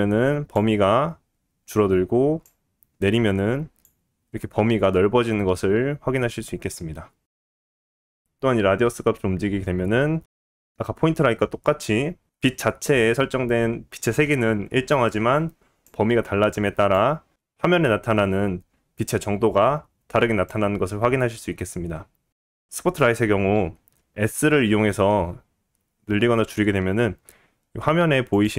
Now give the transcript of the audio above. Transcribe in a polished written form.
는 범위가 줄어들고 내리면은 이렇게 범위가 넓어지는 것을 확인하실 수 있겠습니다. 또한 이 라디어스 값을 움직이게 되면은 아까 포인트 라이트와 똑같이 빛 자체에 설정된 빛의 세기는 일정하지만 범위가 달라짐에 따라 화면에 나타나는 빛의 정도가 다르게 나타나는 것을 확인하실 수 있겠습니다. 스포트라이트의 경우 S를 이용해서 늘리거나 줄이게 되면은 화면에 보이시는